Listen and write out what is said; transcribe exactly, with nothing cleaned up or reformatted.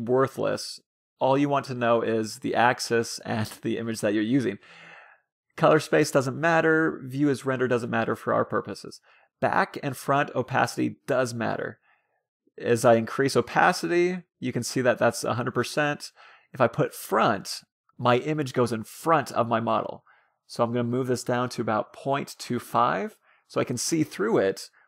worthless. All you want to know is the axis and the image that you're using. Color space doesn't matter. View as render doesn't matter for our purposes. Back and front opacity does matter. As I increase opacity, you can see that that's one hundred percent. If I put front, my image goes in front of my model. So I'm going to move this down to about zero point two five so I can see through it